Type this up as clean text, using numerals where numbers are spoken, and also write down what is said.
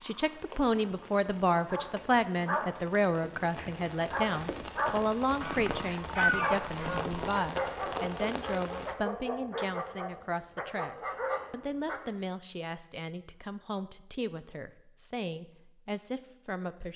She checked the pony before the bar which the flagman at the railroad crossing had let down, while a long freight train clattered deafeningly by, and then drove bumping and jouncing across the tracks. When they left the mill, she asked Annie to come home to tea with her, saying, as if from a